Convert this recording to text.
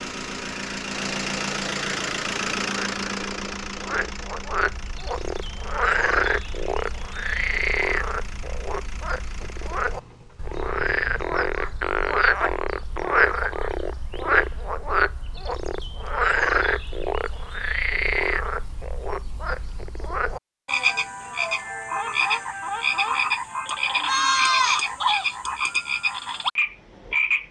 (no speech)